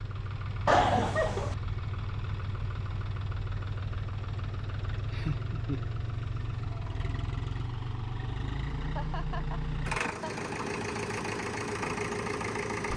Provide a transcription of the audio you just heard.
(no speech)